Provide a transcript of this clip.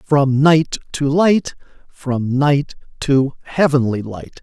from night to light, from night to heavenly light.